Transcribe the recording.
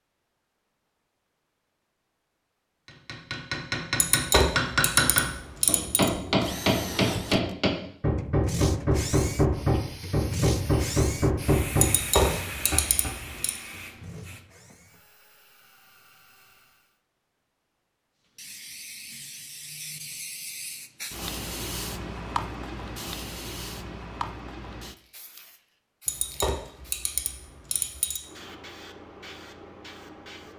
(no speech)